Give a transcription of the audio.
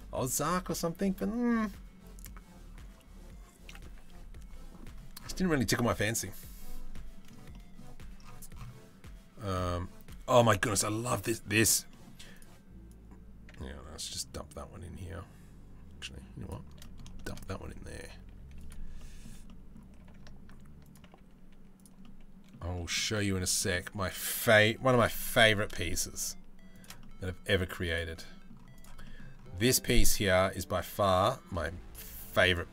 Ozark or something, but just didn't really tickle my fancy. Oh my goodness, I love this. Yeah, let's just dump that one in here. Actually, you know what? Dump that one in there. I'll show you in a sec one of my favorite pieces that I've ever created. This piece here is by far my favorite